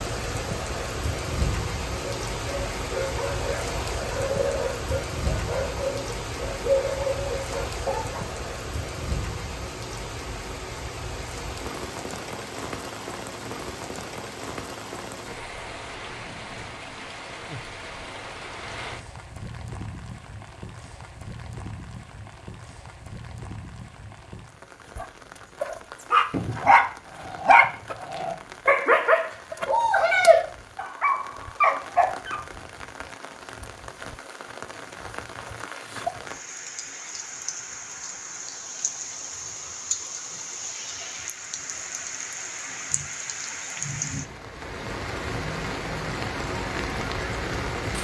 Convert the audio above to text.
(no speech)